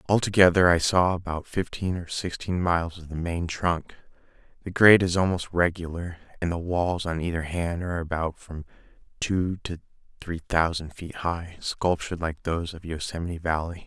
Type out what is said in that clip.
Altogether, I saw about 15 or 16 miles of the main trunk. The grade is almost regular, and the walls on either hand are about from 2,000 to 3,000 feet high, sculptured like those of Yosemite Valley.